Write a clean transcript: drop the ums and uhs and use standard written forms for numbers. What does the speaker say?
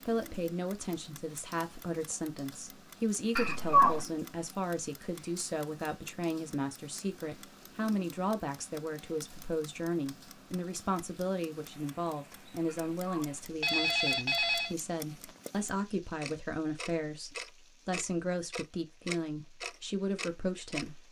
Philip paid no attention to this half-uttered sentence. He was eager to tell Coulson, as far as he could do so without betraying his master's secret, how many drawbacks there were to his proposed journey, and the responsibility which it involved, and his unwillingness to leave North. He said, less occupied with her own affairs, less engrossed with deep feeling, she would have reproached him,